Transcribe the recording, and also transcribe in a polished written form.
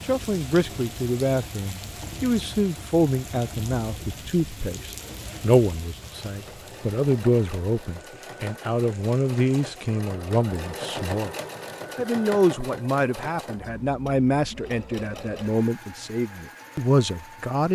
Shuffling briskly to the bathroom, he was soon foaming at the mouth with toothpaste. No one was in sight, but other doors were open, and out of one of these came a rumbling snort. Heaven knows what might have happened had not my master entered at that moment and saved me. He was a god